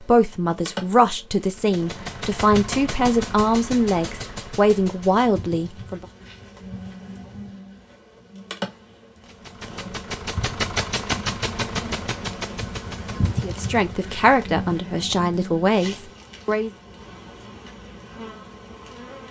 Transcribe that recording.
Both mothers rushed to the scene to find 2 pairs of arms and legs waving wildly from behind. Of strength of character under her shy little ways.